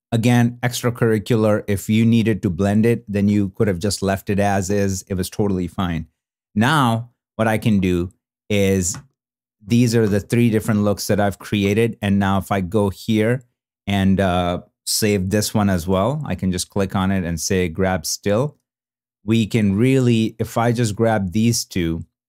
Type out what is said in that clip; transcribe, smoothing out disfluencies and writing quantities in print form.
Again, extracurricular, if you needed to blend it, then you could have just left it as is. It was totally fine. Now, what I can do is these are the 3 different looks that I've created. And now if I go here and save this one as well, I can just click on it and say grab still. We can really, if I just grab these 2